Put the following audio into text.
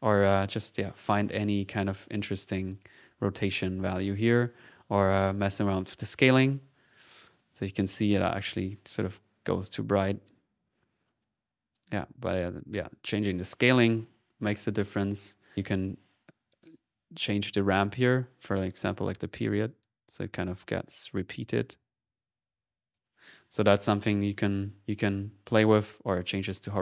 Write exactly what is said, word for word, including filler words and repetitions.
or uh, just yeah find any kind of interesting rotation value here, or uh, mess around with the scaling. So you can see it actually sort of goes too bright. Yeah, but uh, yeah, changing the scaling makes a difference. You can change the ramp here, for example, like the period, so it kind of gets repeated. So that's something you can you can play with, or it changes to